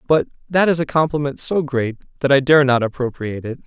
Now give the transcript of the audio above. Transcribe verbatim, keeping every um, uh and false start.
But that is a compliment so great that I dare not appropriate it.